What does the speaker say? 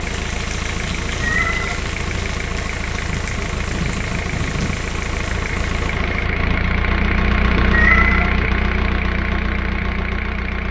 (no speech)